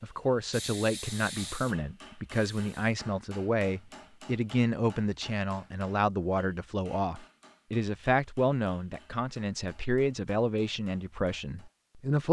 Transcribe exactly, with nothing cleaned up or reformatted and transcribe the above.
Of course, such a lake could not be permanent, because when the ice melted away, it again opened the channel and allowed the water to flow off. It is a fact well known that continents have periods of elevation and depression. In the